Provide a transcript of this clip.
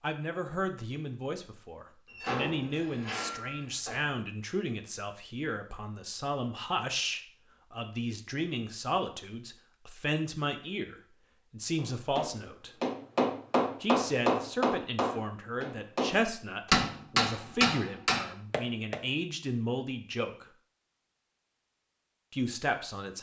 I've never heard the human voice before, and any new and strange sound intruding itself here upon the solemn hush of these dreaming solitudes offends my ear, and seems a false note. She said the serpent informed her that chestnut was a figurative term, meaning an aged and mouldy joke. Few steps on its